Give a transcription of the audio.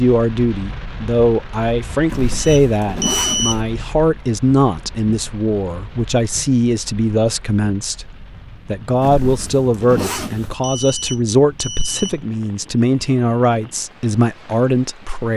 do our duty, though I frankly say that my heart is not in this war, which I see is to be thus commenced, that God will still avert it and cause us to resort to pacific means to maintain our rights, is my ardent prayer.